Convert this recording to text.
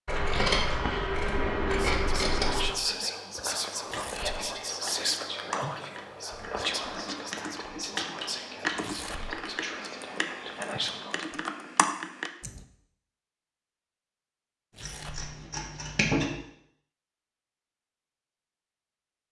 (no speech)